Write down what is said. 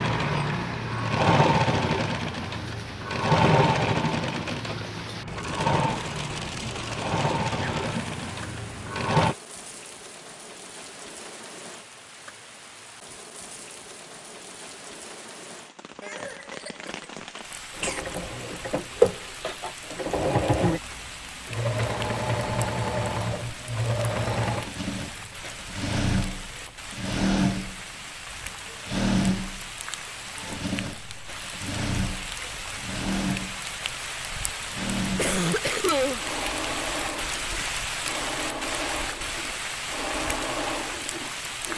(no speech)